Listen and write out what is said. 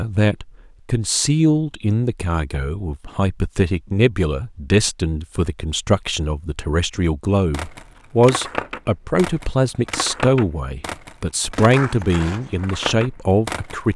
that concealed in the cargo of hypothetic nebula destined for the construction of the terrestrial globe was a protoplasmic stowaway that sprang to being in the shape of a crystal.